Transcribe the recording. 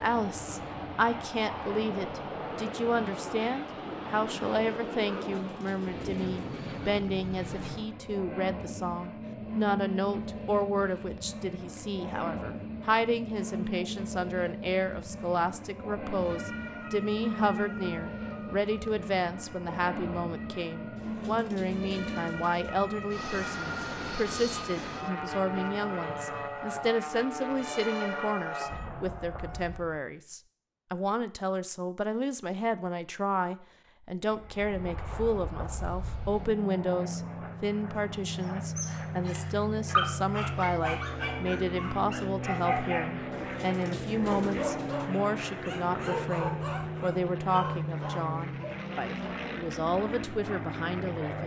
Alice, I can't believe it. Did you understand? How shall I ever thank you, murmured Demi, bending as if he too read the song. Not a note or word of which did he see, however. Hiding his impatience under an air of scholastic repose, Demi hovered near, ready to advance when the happy moment came, wondering meantime why elderly persons persisted in absorbing young ones, instead of sensibly sitting in corners with their contemporaries. I want to tell her so, but I lose my head when I try, and don't care to make a fool of myself. Open windows, thin partitions, and the stillness of summer twilight made it impossible to help hearing, and in a few moments more she could not refrain, for they were talking of John Fife. It was all of a twitter behind a leaf